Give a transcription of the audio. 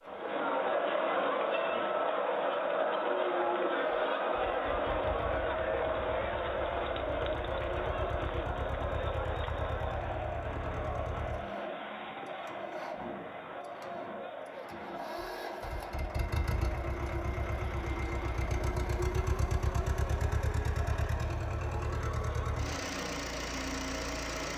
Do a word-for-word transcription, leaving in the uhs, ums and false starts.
(no speech)